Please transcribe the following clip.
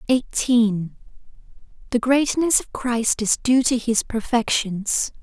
18. The greatness of Christ is due to his perfections.